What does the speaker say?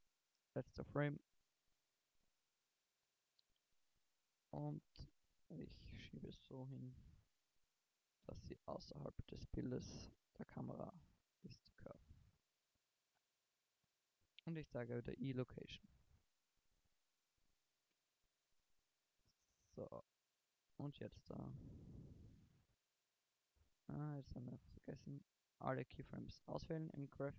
Letzter Frame. Und ich schiebe es so hin, dass sie außerhalb des Bildes der Kamera ist, die Curve. Und ich sage wieder E-Location. So. Und jetzt da. Jetzt haben wir vergessen. Alle Keyframes auswählen im Graph